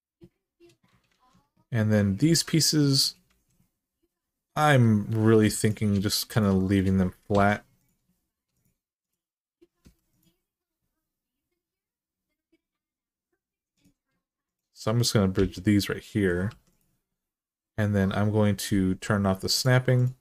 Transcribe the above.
And then these pieces, I'm really thinking just kind of leaving them flat. So I'm just going to bridge these right here. And then I'm going to turn off the snapping.